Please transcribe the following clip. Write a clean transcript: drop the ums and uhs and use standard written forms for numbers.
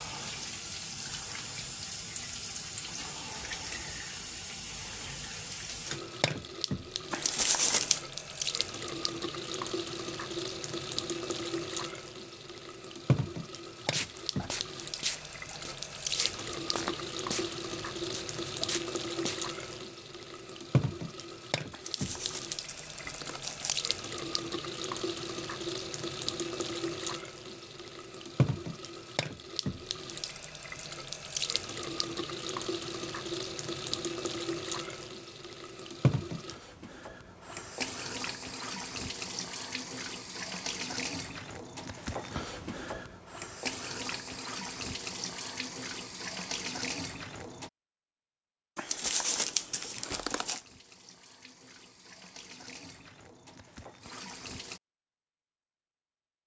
(no speech)